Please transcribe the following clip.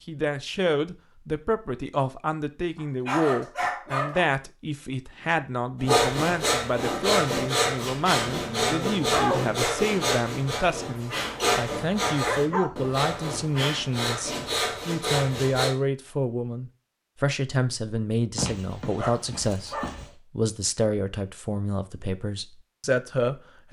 He then showed the propriety of undertaking the war, and that, if it had not been commanded by the Florentines and Romani, the Duke would have assailed them in Tuscany. I thank you for your polite insinuation, miss, returned the irate forewoman. Fresh attempts have been made to signal, but without success. Was the stereotyped formula of the papers, said her,